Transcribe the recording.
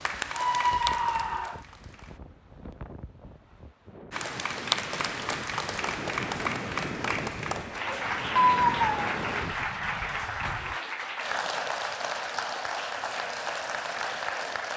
(no speech)